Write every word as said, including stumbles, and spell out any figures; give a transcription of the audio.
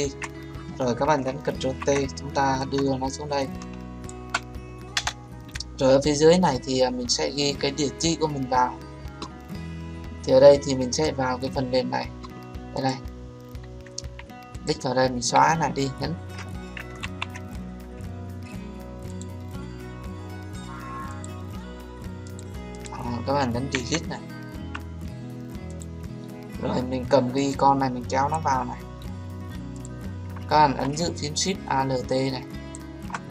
Rồi các bạn nhấn Ctrl T, chúng ta đưa nó xuống đây. Rồi ở phía dưới này thì mình sẽ ghi cái địa chỉ của mình vào. Thì ở đây thì mình sẽ vào cái phần mềm này. Đây này. Click vào đây, mình xóa này đi, nhấn. Đó, các bạn nhấn Delete này. Rồi mình cầm cái icon này, mình kéo nó vào này. Các bạn ấn giữ phím Shift Alt này.